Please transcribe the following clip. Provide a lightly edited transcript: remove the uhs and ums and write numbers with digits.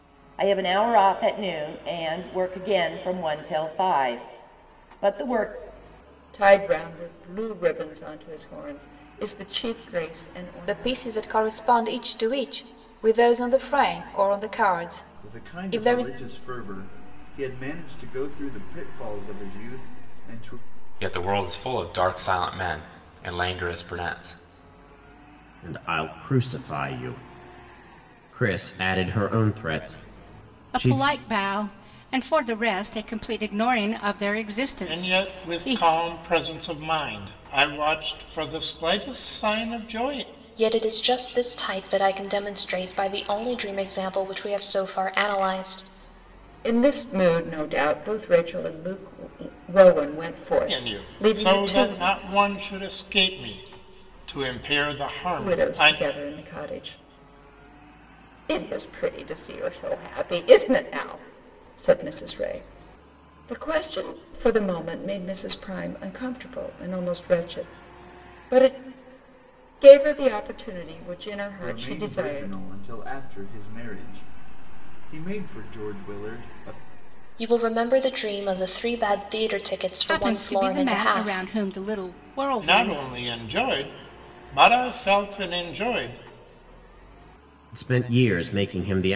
I have an hour off at noon and work again from 1 till 5. But the work, tied round with blue ribbons onto his horns, is the chief grace and ornament. The pieces that correspond each to each with those on the frame or on the cards. With a kind of religious fervor, he had managed to go through the pitfalls of his youth and to... Yet the world is full of dark, silent men and languorous brunettes. And I'll crucify you. Chris added her own threats. A polite bow, and for the rest a complete ignoring of their existence. And yet, with calm presence of mind, I watched for the slightest sign of joy. Yet it is just this type that I can demonstrate by the only dream example which we have so far analyzed. In this mood, no doubt, both Rachel and Luke Rowan went forth, so that not one should escape me, to impair the harmony. Widows together in the cottage. It is pretty to see her so happy, isn't it now? Said Mrs. Ray. The question, for the moment, made Mrs. Prime uncomfortable and almost wretched, but it gave her the opportunity which in her heart she desired. Until after his marriage. He made for George Willard a... You will remember the dream of the 3 bad theater tickets for 1 florin and a half. Around whom the little world not only enjoyed, but I felt and enjoyed. Spent years making him the